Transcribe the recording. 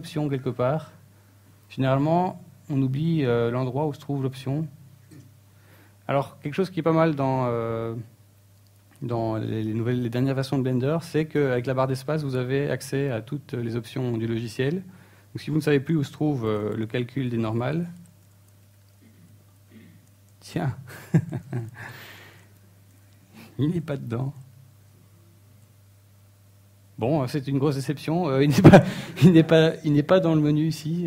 option quelque part. Généralement, on oublie l'endroit où se trouve l'option. Alors, quelque chose qui est pas mal dans les dernières versions de Blender, c'est qu'avec la barre d'espace, vous avez accès à toutes les options du logiciel. Donc, si vous ne savez plus où se trouve le calcul des normales, tiens, il n'est pas dedans. Bon, c'est une grosse déception. Il n'est pas dans le menu ici.